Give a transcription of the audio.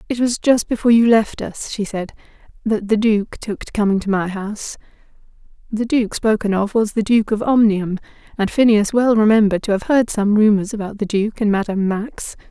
"It was just before you left us," she said, "that the Duke took to coming to my house." The Duke spoken of was the Duke of Omnium, and Phineas well remembered to have heard some rumours about the Duke and Madame Max.